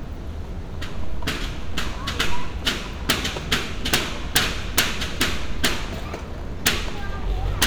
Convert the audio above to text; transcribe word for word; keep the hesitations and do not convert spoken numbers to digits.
(no speech)